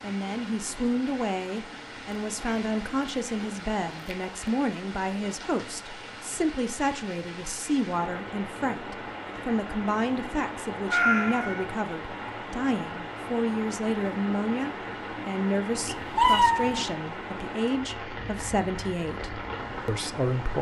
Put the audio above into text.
and then he swooned away and was found unconscious in his bed the next morning by his host, simply saturated with seawater and fright, from the combined effects of which he never recovered, dying 4 years later of pneumonia and nervous prostration at the age of 78. Are important.